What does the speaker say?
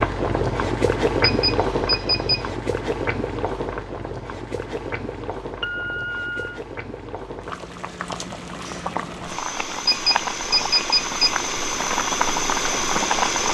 (no speech)